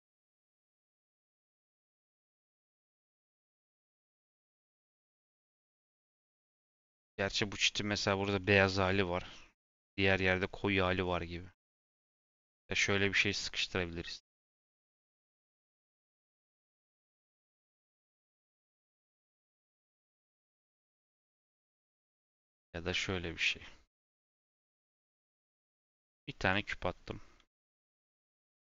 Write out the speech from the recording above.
Gerçi bu çitin mesela burada beyaz hali var. Diğer yerde koyu hali var gibi. Ya şöyle bir şey sıkıştırabiliriz. Ya da şöyle bir şey. Bir tane küp attım.